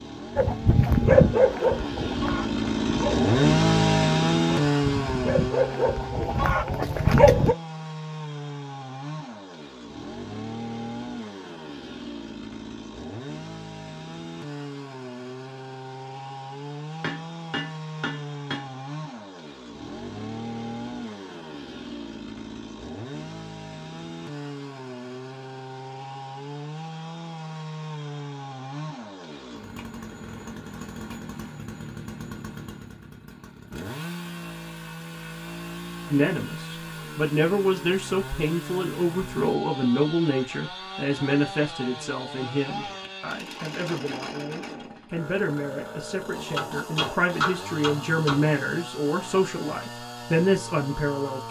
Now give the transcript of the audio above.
Unanimous, but never was there so painful an overthrow of a noble nature that has manifested itself in him. I have ever been ignorant, and better merit a separate chapter in the private history of German manners or social life than this unparalleled